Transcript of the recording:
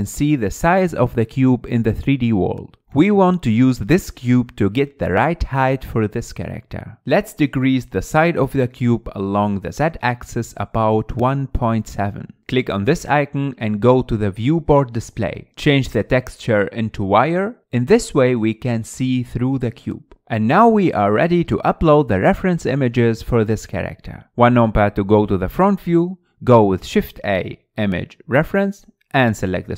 and see the size of the cube in the 3D world. We want to use this cube to get the right height for this character. Let's decrease the side of the cube along the Z-axis about 1.7. Click on this icon and go to the viewport display. Change the texture into wire. In this way we can see through the cube. And now we are ready to upload the reference images for this character. One numpad to go to the front view, go with Shift A, Image, Reference, and select the